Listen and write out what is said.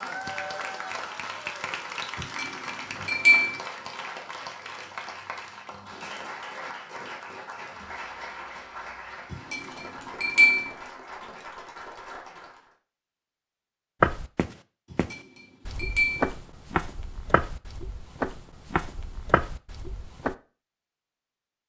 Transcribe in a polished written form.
(no speech)